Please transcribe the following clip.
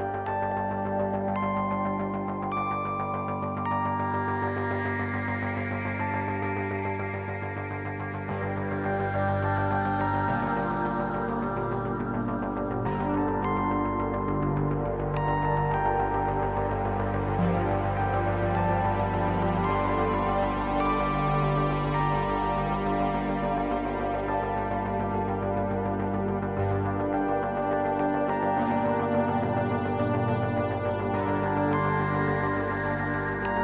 (no speech)